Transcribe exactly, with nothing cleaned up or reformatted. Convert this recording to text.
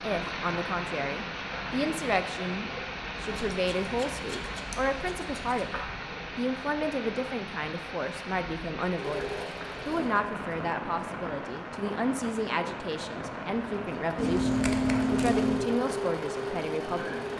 If, on the contrary, the insurrection should pervade a whole state, or a principal part of it, the employment of a different kind of force might become unavoidable. Who would not prefer that possibility to the unceasing agitations and frequent revolutions, which are the continual scourges of petty republic?